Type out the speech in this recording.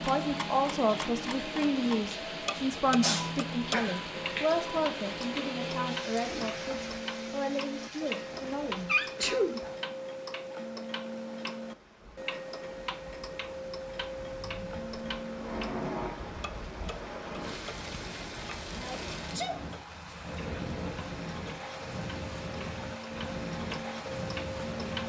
Poisons also are supposed to be freely used in sponges dipped in colour. Worst torture, including a count a red hot fish or a living steel alone.